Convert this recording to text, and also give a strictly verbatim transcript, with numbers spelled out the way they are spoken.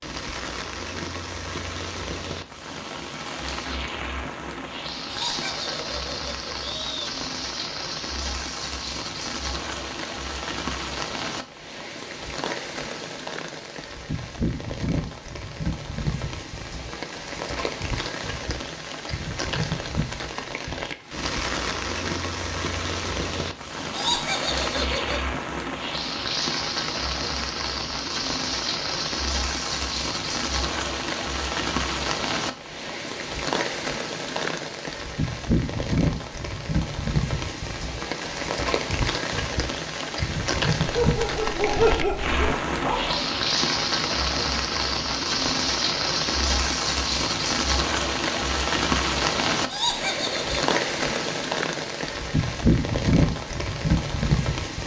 (no speech)